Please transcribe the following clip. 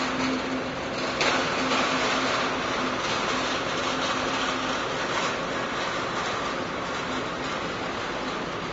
(no speech)